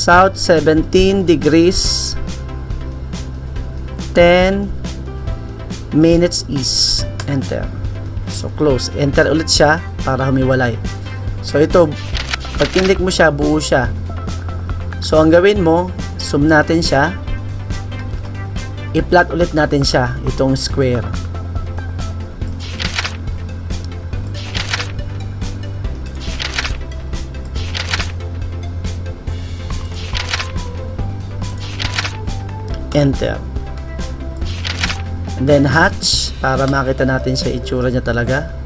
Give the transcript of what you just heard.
south 17 degrees 10 minutes east. Enter. So close. Enter ulit siya para humiwalay. So ito, pag kinlik mo siya, buo siya. So ang gawin mo, zoom natin siya, i-plot ulit natin siya, itong square. Enter. And then hatch para makita natin siya, itsura niya talaga.